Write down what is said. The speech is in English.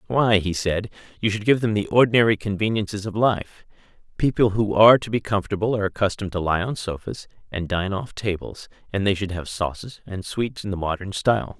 "Why," he said, "you should give them the ordinary conveniences of life. People who are to be comfortable are accustomed to lie on sofas and dine off tables, and they should have sauces and sweets in the modern style.